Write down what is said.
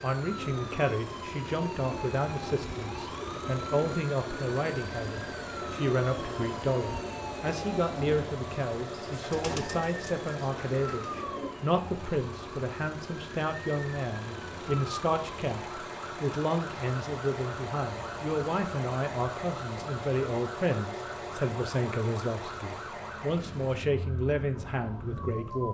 On reaching the carriage she jumped off without assistance, and holding up her riding habit she ran up to greet Dolly. As he got nearer to the carriage he saw beside Stepan Arkadyevitch not the prince but a handsome stout young man in a Scotch cap with long ends of ribbon behind. "Your wife and I are cousins and very old friends," said Vassenka-Veslovsky, once more shaking Levin's hand with great warmth.